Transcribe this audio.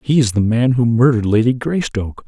He is the man who murdered Lady Greystoke.